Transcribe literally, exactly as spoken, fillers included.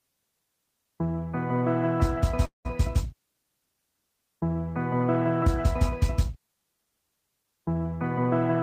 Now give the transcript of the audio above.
(no speech)